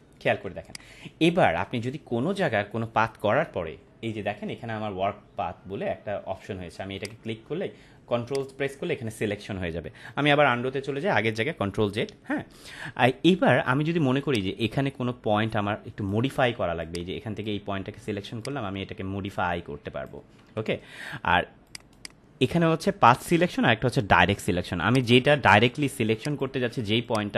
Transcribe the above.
খেয়াল করে দেখেন। এবার আপনি যদি কোনো জায়গার কোনো পাথ করার পরে এই যে দেখেন এখানে আমার ওয়ার্ক পাথ বলে একটা অপশন হয়েছে, আমি এটাকে ক্লিক করলে কন্ট্রোল প্রেস করলে এখানে সিলেকশন হয়ে যাবে। আমি আবার আন্ডোতে চলে যাই, আগের জায়গায় কন্ট্রোল জেড। হ্যাঁ, এবার আমি যদি মনে করি যে এখানে কোনো পয়েন্ট আমার একটু মডিফাই করা লাগবে, এই যে এখান থেকে এই পয়েন্টটাকে সিলেকশন করলাম, আমি এটাকে মডিফাই করতে পারবো। ওকে, আর এখানে হচ্ছে পাথ সিলেকশন আর একটা হচ্ছে ডাইরেক্ট সিলেকশন। আমি যেটা ডাইরেক্টলি সিলেকশন করতে যাচ্ছি, যেই পয়েন্টটা